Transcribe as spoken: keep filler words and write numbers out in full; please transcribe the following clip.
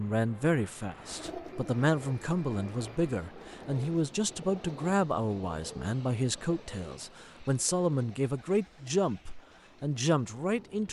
ran very fast, but the man from Cumberland was bigger, and he was just about to grab our wise man by his coattails when Solomon gave a great jump and jumped right into